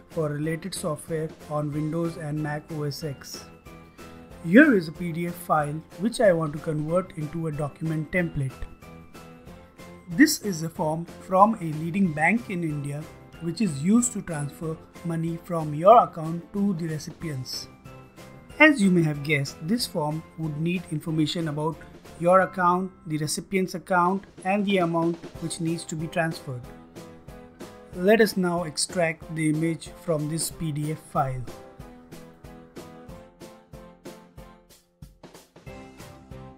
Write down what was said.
for related software on Windows and Mac OS X. Here is a PDF file which I want to convert into a document template. This is a form from a leading bank in India which is used to transfer money from your account to the recipients. As you may have guessed, this form would need information about your account, the recipient's account, and the amount which needs to be transferred. Let us now extract the image from this PDF file.